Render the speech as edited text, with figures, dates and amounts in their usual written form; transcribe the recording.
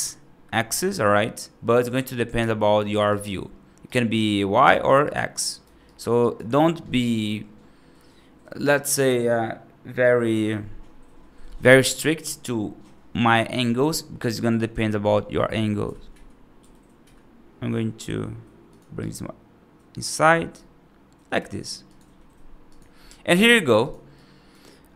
axis, all right, but it's going to depend about your view. It can be Y or X. So don't be, let's say, very strict to my angles, because it's going to depend about your angles. I'm going to bring this inside like this, and here you go.